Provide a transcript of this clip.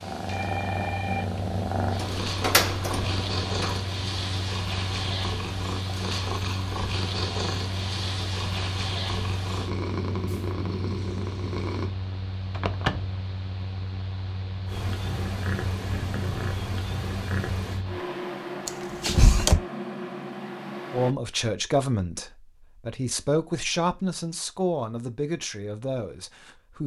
Of church government, but he spoke with sharpness and scorn of the bigotry of those who